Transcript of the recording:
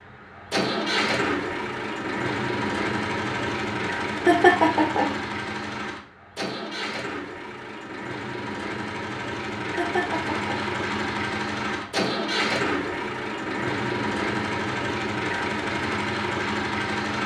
(no speech)